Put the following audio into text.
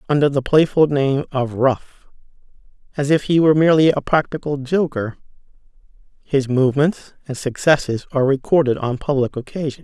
under the playful name of Ruff, as if he were merely a practical joker. His movements and successes are recorded on public occasions.